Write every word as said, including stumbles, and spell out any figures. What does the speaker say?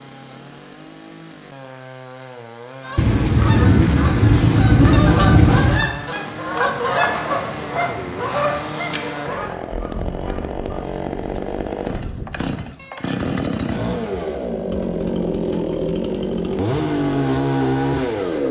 (no speech)